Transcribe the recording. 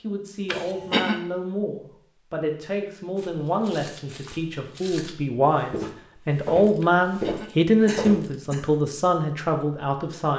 he would see Old Man no more. But it takes more than one lesson to teach a fool to be wise, and Old Man hid in the timbers until the sun had travelled out of sight.